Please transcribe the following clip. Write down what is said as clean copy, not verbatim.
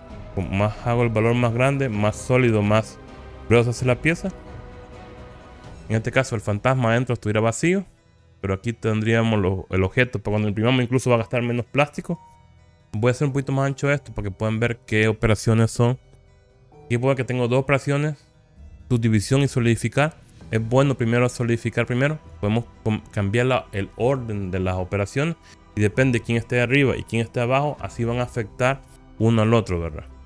más hago el valor más grande, más sólido, más grueso hace la pieza. En este caso el fantasma adentro estuviera vacío, pero aquí tendríamos el objeto, pero cuando imprimamos incluso va a gastar menos plástico. Voy a hacer un poquito más ancho esto para que puedan ver qué operaciones son. Aquí puedo ver que tengo dos operaciones, subdivisión y solidificar. Es bueno primero solidificar primero. Podemos cambiar el orden de las operaciones y depende de quién esté arriba y quién esté abajo, así van a afectar uno al otro, ¿verdad?